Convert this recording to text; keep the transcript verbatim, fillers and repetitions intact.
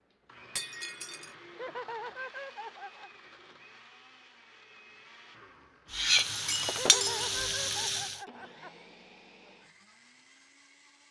(no speech)